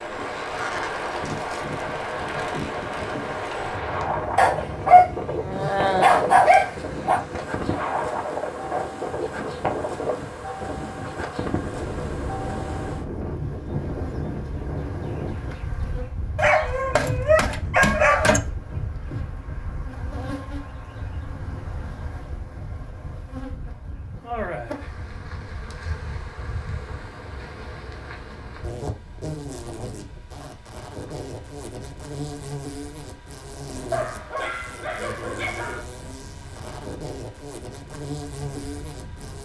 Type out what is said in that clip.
(no speech)